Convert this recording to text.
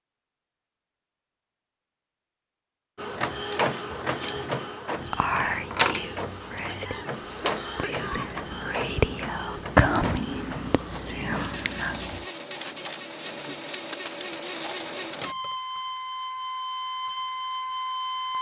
Are you ready? Student radio coming soon.